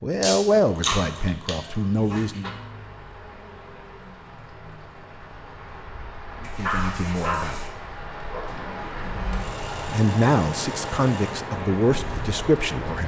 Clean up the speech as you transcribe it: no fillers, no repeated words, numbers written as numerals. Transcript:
"Well, well," replied Pencroft, with no reason to think anything more about it. And now 6 convicts of the worst description, perhaps,